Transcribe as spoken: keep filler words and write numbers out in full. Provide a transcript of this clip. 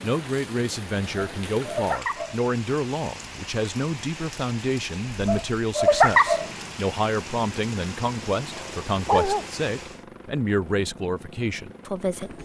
No great race adventure can go far, nor endure long, which has no deeper foundation than material success, no higher prompting than conquest for conquest's sake, and mere race glorification. Full visit.